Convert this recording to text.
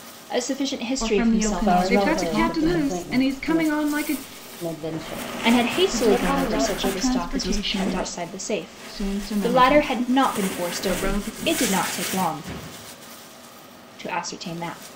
a sufficient history of himself as relevant. They've got to Captain Loose, and he's coming on like an adventure. And had hastily gone over such of the stock as was kept outside the safe. The latter had not been forced over. It did not take long to ascertain that.